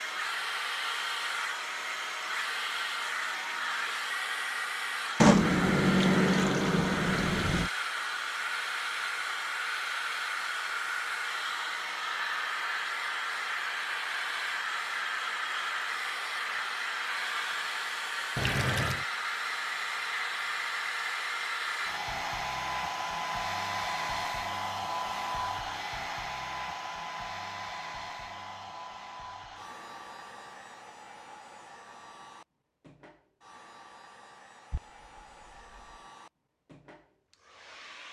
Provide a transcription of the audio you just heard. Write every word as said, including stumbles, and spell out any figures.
(no speech)